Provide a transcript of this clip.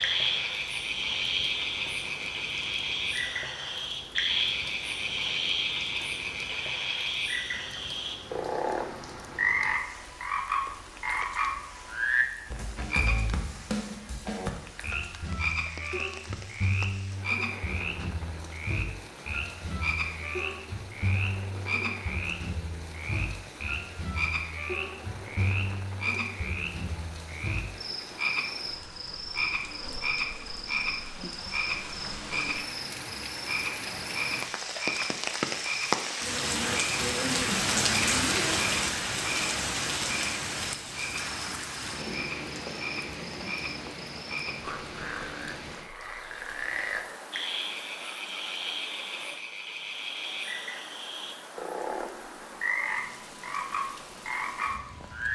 (no speech)